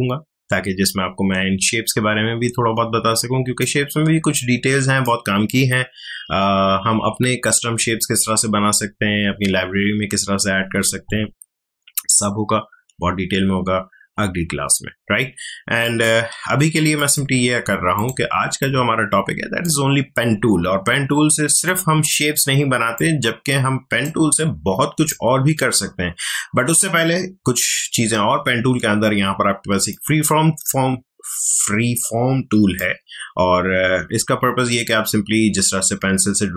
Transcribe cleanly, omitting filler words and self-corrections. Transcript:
ताकि जिसमें आपको मैं इन शेप्स के बारे में भी थोड़ा बहुत बता सकूं, क्योंकि शेप्स में भी कुछ डिटेल्स हैं बहुत काम की हैं। हम अपने कस्टम शेप्स किस तरह से बना सकते हैं, अपनी लाइब्रेरी में किस तरह से ऐड कर सकते हैं, सब होगा बहुत डिटेल में होगा अगली क्लास में, राइट। एंड अभी के लिए मैं सिंपली ये कर रहा हूँ कि आज का जो हमारा टॉपिक है that is only pen tool, और पेन टूल से सिर्फ हम शेप्स नहीं बनाते, जबकि हम पेन टूल से बहुत कुछ और भी कर सकते हैं। बट उससे पहले कुछ चीजें और पेन टूल के अंदर, यहाँ पर आपके पास एक फ्री फॉर्म टूल है, और इसका पर्पस ये कि आप सिंपली जिस तरह से पेंसिल से